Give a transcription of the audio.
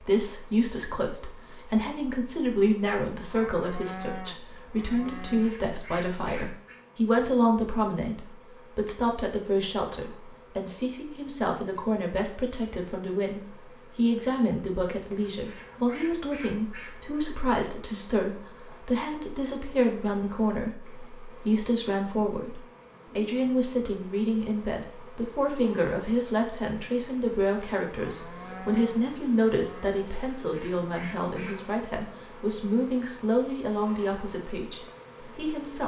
This Eustace closed, and having considerably narrowed the circle of his search, returned to his desk by the fire. He went along the promenade, but stopped at the first shelter, and seating himself in the corner best protected from the wind, he examined the book at leisure. While he was looking, too surprised to stir, the hand disappeared round the corner. Eustace ran forward. Adrian was sitting reading in bed, the forefinger of his left hand tracing the Braille characters, when his nephew noticed that a pencil the old man held in his right hand was moving slowly along the opposite page. He himself